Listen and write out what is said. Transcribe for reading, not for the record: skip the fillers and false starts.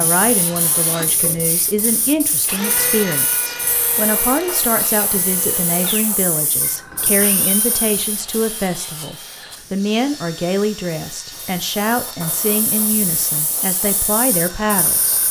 A ride in one of the large canoes is an interesting experience. When a party starts out to visit the neighboring villages, carrying invitations to a festival, the men are gaily dressed and shout and sing in unison as they ply their paddles.